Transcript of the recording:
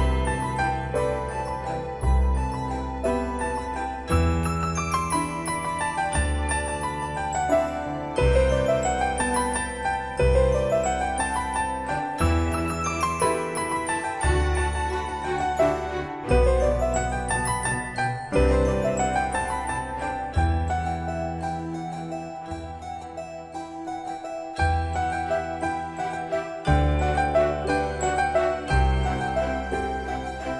(no speech)